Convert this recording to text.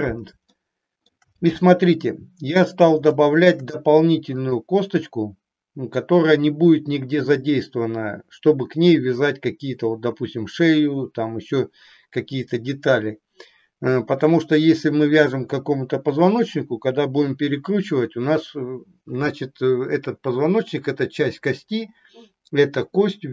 тренд. И смотрите, я стал добавлять дополнительную косточку, которая не будет нигде задействована, чтобы к ней вязать какие-то, вот, допустим, шею, там еще какие-то детали. Потому что если мы вяжем к какому-то позвоночнику, когда будем перекручивать, у нас, значит, этот позвоночник, это часть кости, эта кость